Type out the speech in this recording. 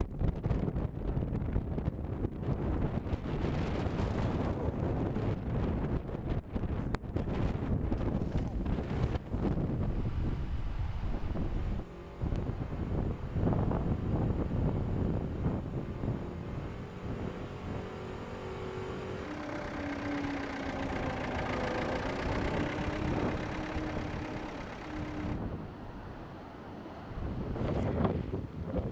(no speech)